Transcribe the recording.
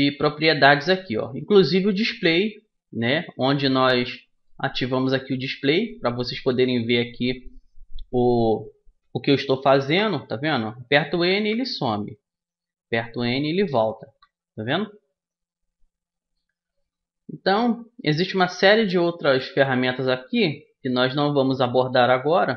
propriedades aqui, ó. Inclusive o display, né? Onde nós ativamos aqui o display para vocês poderem ver aqui o que eu estou fazendo, tá vendo? Aperto o N e ele some. Aperto o N e ele volta, tá vendo? Então, existe uma série de outras ferramentas aqui que nós não vamos abordar agora,